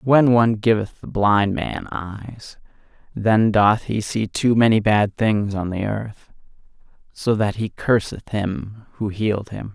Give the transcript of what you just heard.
When one giveth the blind man eyes, then doth he see too many bad things on the earth, so that he curseth him who healed him.